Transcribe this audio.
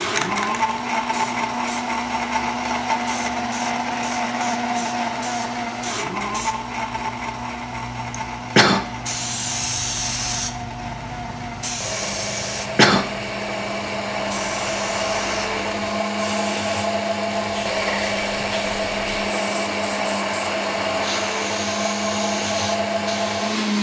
(no speech)